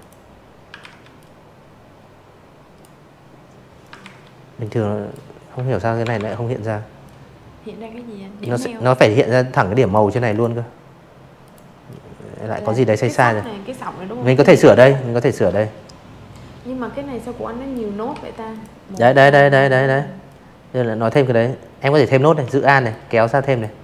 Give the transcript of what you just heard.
Bình thường không hiểu sao cái này lại không hiện ra. Hiện ra cái gì anh? Nó phải hiện ra thẳng cái điểm màu trên này luôn cơ. Lại có gì đấy sai sai rồi. Cái sọc này đúng không? Mình có thể sửa đây, mình có thể sửa đây. Nhưng mà cái này sao của anh nó nhiều nốt vậy ta? Đấy. Đây là nói thêm cái đấy. Em có thể thêm nốt này, giữ an này, kéo ra thêm này.